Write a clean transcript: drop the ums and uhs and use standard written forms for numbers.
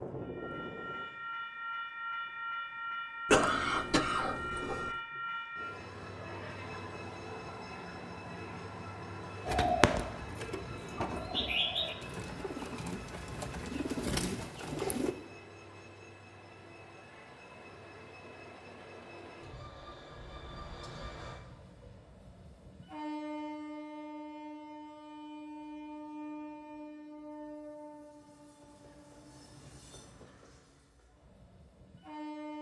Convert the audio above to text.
(no speech)